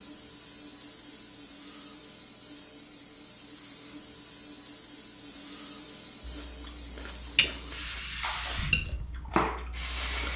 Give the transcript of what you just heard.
(no speech)